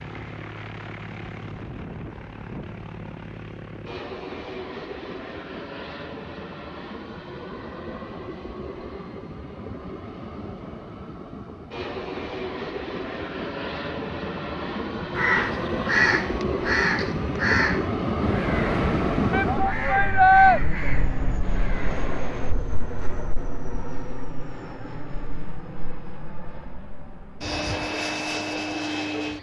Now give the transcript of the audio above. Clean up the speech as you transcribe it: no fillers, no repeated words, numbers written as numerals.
(no speech)